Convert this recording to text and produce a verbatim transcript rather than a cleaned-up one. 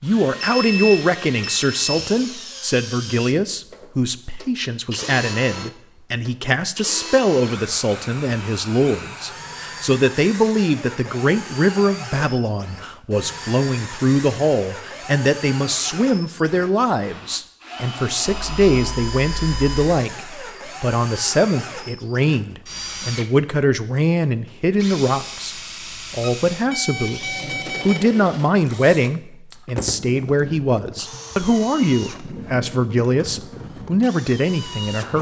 "You are out in your reckoning, Sir Sultan," said Virgilius, whose patience was at an end, and he cast a spell over the Sultan and his lords, so that they believed that the great river of Babylon was flowing through the hall, and that they must swim for their lives. And for six days they went and did the like. But on the seventh it rained, and the woodcutters ran and hid in the rocks, all but Hassebu, who did not mind wetting, and stayed where he was. "But who are you?" asked Virgilius, who never did anything in a hurry.